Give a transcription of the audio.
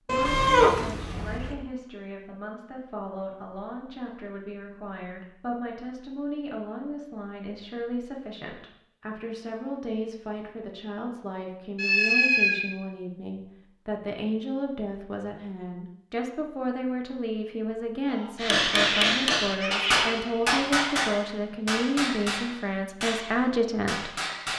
Writing a history of the months that followed, a long chapter would be required, but my testimony along this line is surely sufficient. After several days' fight for the child's life came the realization one evening that the angel of death was at hand. Just before they were to leave, he was again sent from his quarters and told he was to go to the Canadian base in France as adjutant.